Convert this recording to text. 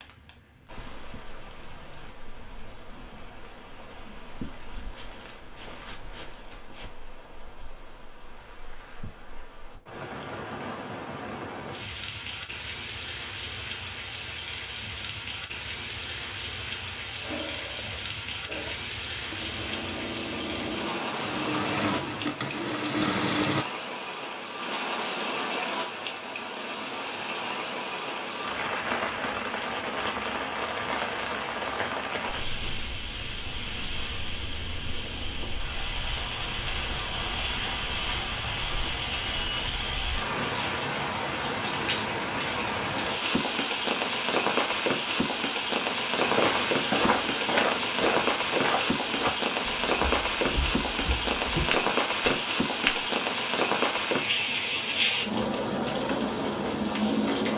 (no speech)